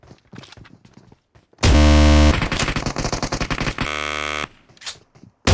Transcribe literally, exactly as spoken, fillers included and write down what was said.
(no speech)